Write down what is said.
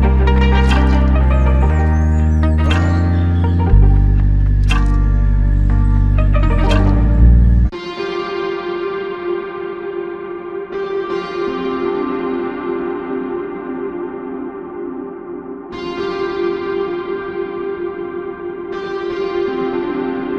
(no speech)